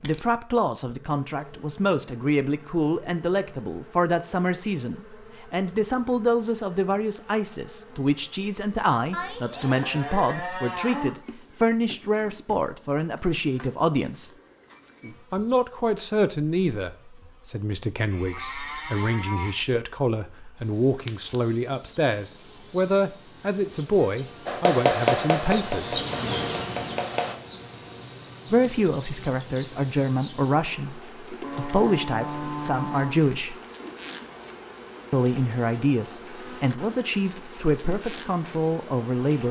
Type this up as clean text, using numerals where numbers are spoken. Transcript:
The Frappe clause of the contract was most agreeably cool and delectable for that summer season, and the sample doses of the various ices to which Cheese and I, not to mention Pod, were treated, furnished rare sport for an appreciative audience. "I'm not quite certain neither," said Mr. Kenwigs, arranging his shirt collar and walking slowly upstairs, "whether, as it's a boy, I won't have it in the papers." Very few of his characters are German or Russian. Of Polish types, some are Jewish, in her ideas, and was achieved through a perfect control over labor